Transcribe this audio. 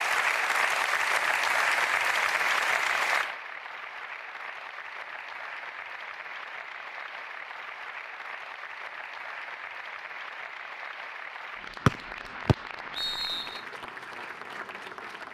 (no speech)